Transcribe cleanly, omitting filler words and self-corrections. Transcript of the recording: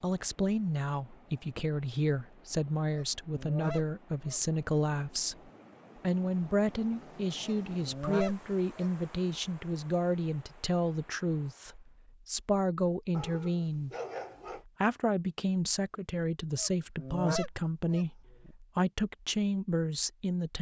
"I'll explain now, if you care to hear," said Myers with another of his cynical laughs. And when Breton issued his peremptory invitation to his guardian to tell the truth, Spargo intervened. "After I became secretary to the Safe Deposit Company, I took chambers in the